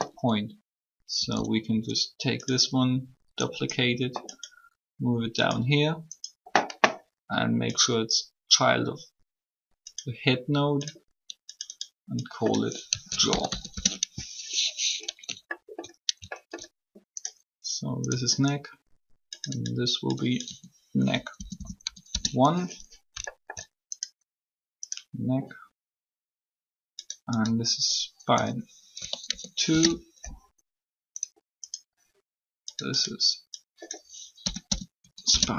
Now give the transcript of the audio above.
point. So we can just take this one, duplicate it, move it down here, and make sure it's child of the head node, and call it draw. So this is neck, and this will be neck 1, neck, and this is spine 2, this is spine